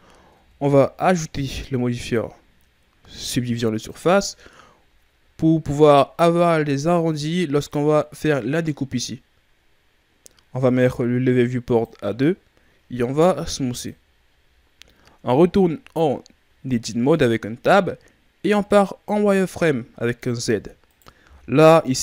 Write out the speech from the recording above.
On va ajouter le modifier subdivision de surface pour pouvoir avoir les arrondis lorsqu'on va faire la découpe ici. On va mettre le lever viewport à 2 et on va smoother. On retourne en edit mode avec un tab et on part en wireframe avec un Z. Là, ici,